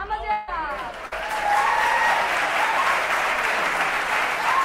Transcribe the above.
(no speech)